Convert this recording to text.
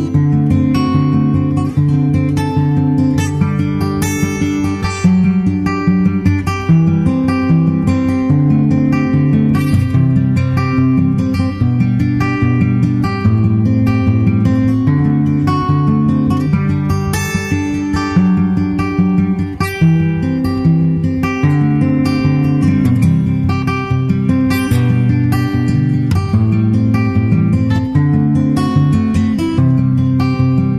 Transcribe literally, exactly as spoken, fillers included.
(no speech)